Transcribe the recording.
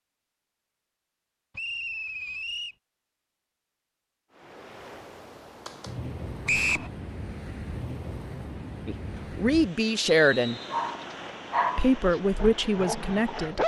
Reed B. Sheridan. Paper with which he was connected.